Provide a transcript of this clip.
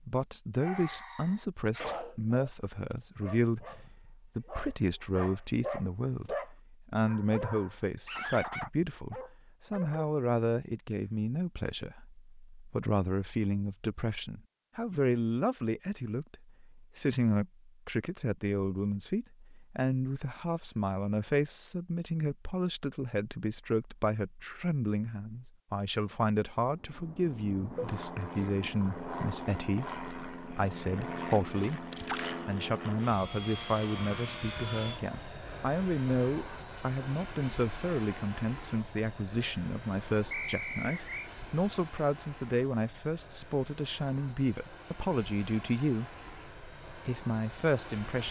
But though this unsuppressed mirth of hers revealed the prettiest row of teeth in the world, and made the whole face decidedly beautiful, somehow or other it gave me no pleasure, but rather a feeling of depression. How very lovely Etty looked, sitting on a cricket at the old woman's feet, and with a half-smile on her face, submitting her polished little head to be stroked by her trembling hands. "I shall find it hard to forgive you this accusation, Miss Etty," I said haughtily, and shut my mouth as if I would never speak to her again. I only know I have not been so thoroughly content since the acquisition of my first jackknife, nor so proud since the day when I first sported a shining beaver. Apology due to you, if my first impression